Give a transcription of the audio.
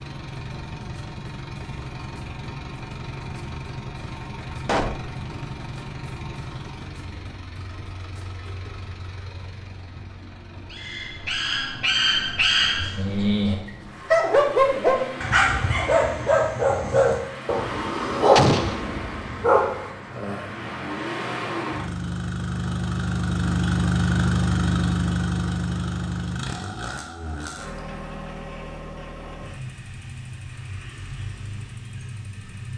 (no speech)